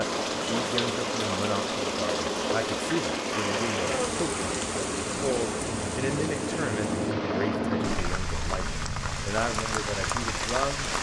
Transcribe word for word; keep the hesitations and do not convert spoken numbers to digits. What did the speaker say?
These young gentlemen went out to the garden. I could see them through the window, poking because it was cold, and then it turned into a great touch of the young light. And I remember that I beat it drum